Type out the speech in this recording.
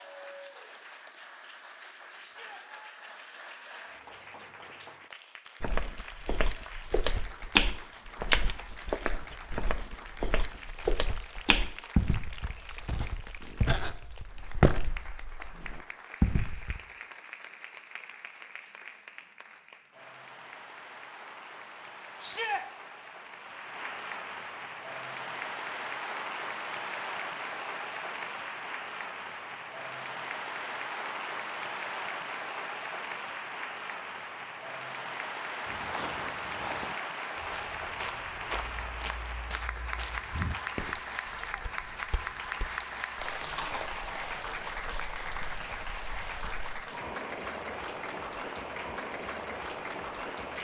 (no speech)